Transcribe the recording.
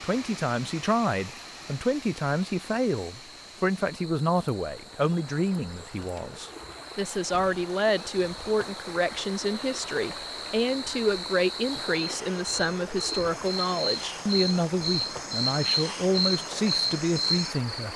20 times he tried, and 20 times he failed, for in fact he was not awake, only dreaming that he was. This has already led to important corrections in history, and to a great increase in the sum of historical knowledge. Only another week, and I shall almost cease to be a freethinker.